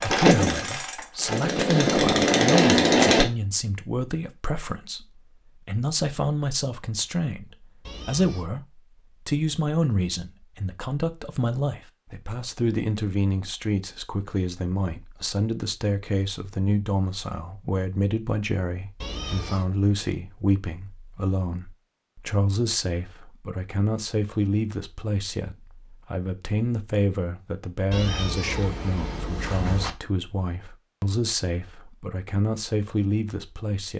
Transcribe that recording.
Finally, select from the crowd no one whose opinion seemed worthy of preference, and thus I found myself constrained, as it were, to use my own reason in the conduct of my life. They passed through the intervening streets as quickly as they might, ascended the staircase of the new domicile, where admitted by Jerry, and found Lucy weeping, alone. Charles is safe, but I cannot safely leave this place yet. I have obtained the favor that the bearer has a short note from Charles to his wife. Charles is safe, but I cannot safely leave this place yet.